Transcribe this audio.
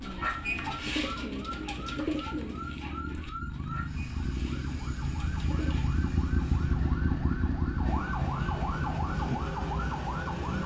(no speech)